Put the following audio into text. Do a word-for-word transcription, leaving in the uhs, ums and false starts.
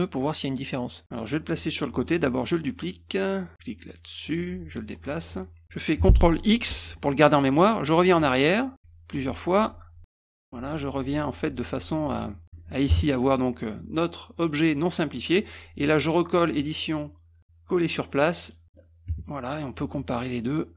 pour voir s'il y a une différence. Alors je vais le placer sur le côté, d'abord je le duplique, je clique là-dessus, je le déplace. Je fais contrôle X pour le garder en mémoire, je reviens en arrière, plusieurs fois. Voilà, je reviens en fait de façon à, à ici avoir donc notre objet non simplifié. Et là je recolle édition, coller sur place. Voilà, et on peut comparer les deux.